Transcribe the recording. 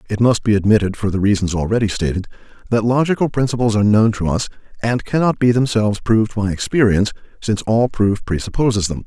It must be admitted, for the reasons already stated, that logical principles are known to us and cannot be themselves proved by experience, since all proof presupposes them.